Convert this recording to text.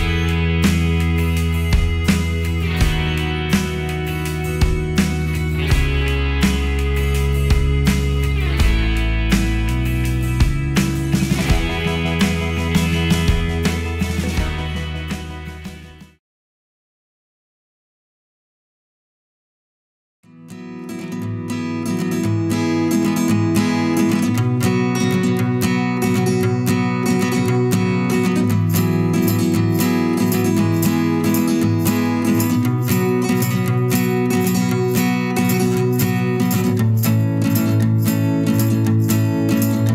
(no speech)